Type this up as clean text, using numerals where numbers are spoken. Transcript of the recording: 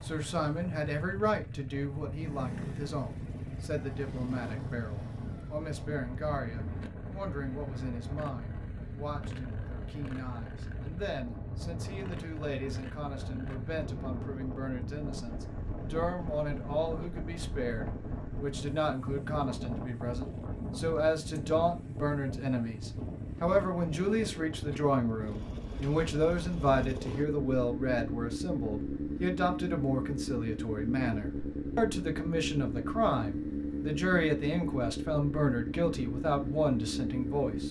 Sir Simon had every right to do what he liked with his own, said the diplomatic Beryl, while Miss Berengaria, wondering what was in his mind, watched him with her keen eyes. And then, since he and the two ladies and Coniston were bent upon proving Bernard's innocence, Durham wanted all who could be spared, which did not include Coniston to be present, so as to daunt Bernard's enemies. However, when Julius reached the drawing room, in which those invited to hear the will read were assembled, he adopted a more conciliatory manner. With regard to the commission of the crime, the jury at the inquest found Bernard guilty without one dissenting voice.